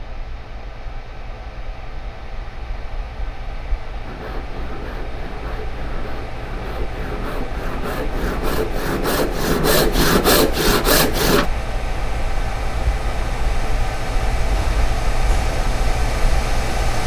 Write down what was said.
(no speech)